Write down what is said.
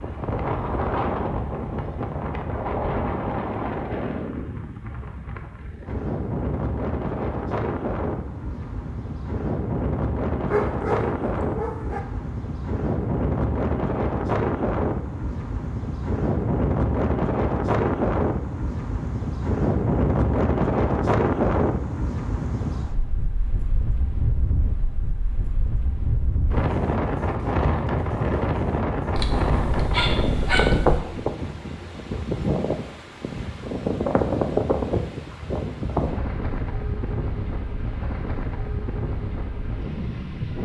(no speech)